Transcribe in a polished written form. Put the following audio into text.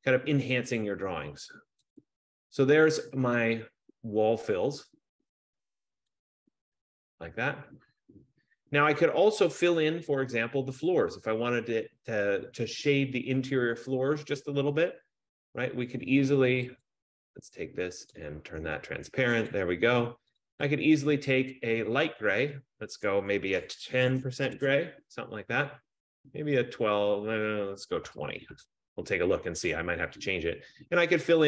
kind of enhancing your drawings. So there's my wall fills, like that. Now I could also fill in, for example, the floors. If I wanted to shade the interior floors just a little bit, right? We could easily, let's take this and turn that transparent. There we go. I could easily take a light gray. Let's go maybe a 10% gray, something like that. Maybe a 12, let's go 20. We'll take a look and see. I might have to change it. And I could fill in